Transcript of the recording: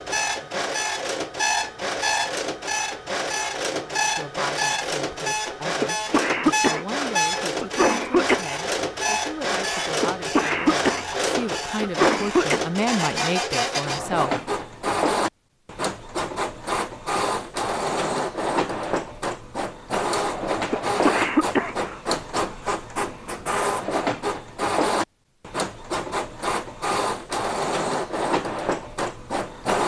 Kind of fortune a man might make there for himself.